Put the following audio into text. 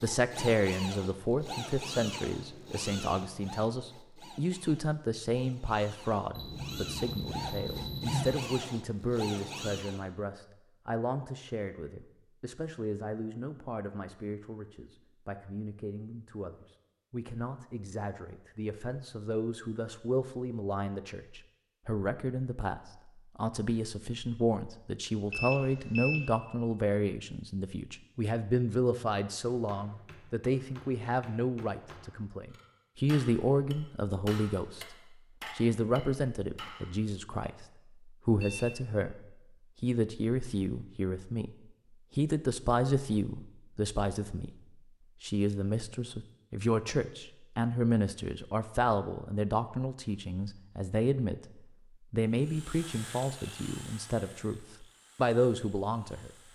The sectarians of the 4th and 5th centuries, as St. Augustine tells us, used to attempt the same pious fraud, but signally failed. Instead of wishing to bury this treasure in my breast, I long to share it with you, especially as I lose no part of my spiritual riches by communicating them to others. We cannot exaggerate the offense of those who thus willfully malign the Church. Her record in the past ought to be a sufficient warrant that she will tolerate no doctrinal variations in the future. We have been vilified so long that they think we have no right to complain. She is the organ of the Holy Ghost. She is the representative of Jesus Christ, who has said to her, "He that heareth you heareth me. He that despiseth you despiseth me." She is the mistress of... If your Church and her ministers are fallible in their doctrinal teachings, as they admit, they may be preaching falsehood to you instead of truth by those who belong to her.